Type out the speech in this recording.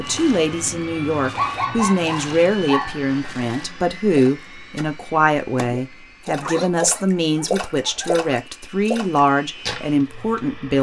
Two ladies in New York whose names rarely appear in print, but who, in a quiet way, have given us the means with which to erect 3 large and important buildings